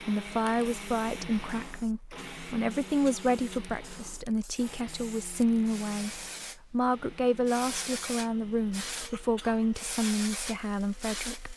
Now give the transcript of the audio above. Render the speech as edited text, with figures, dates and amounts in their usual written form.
and the fire was bright and crackling. When everything was ready for breakfast and the tea kettle was singing away, Margaret gave a last look around the room before going to summon Mr. Hal and Frederick.